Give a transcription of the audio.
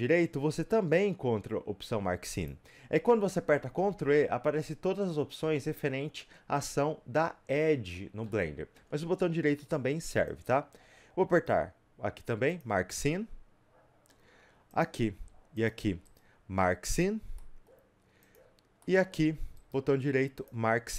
direito, você também encontra a opção Mark Scene. Aí quando você aperta Ctrl E, aparece todas as opções referentes à ação da Edge no Blender. Mas o botão direito também serve, tá? Vou apertar aqui também, Mark Scene. Aqui e aqui, Mark Scene. E aqui, botão direito, Mark Scene.